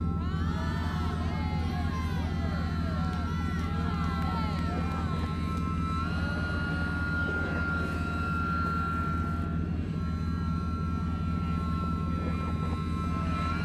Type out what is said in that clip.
(no speech)